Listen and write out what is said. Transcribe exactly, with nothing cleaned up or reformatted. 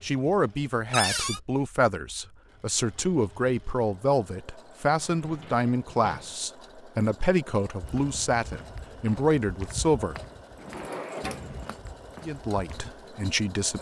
She wore a beaver hat with blue feathers, a surtout of gray pearl velvet fastened with diamond clasps, and a petticoat of blue satin embroidered with silver. Light, and she disappeared.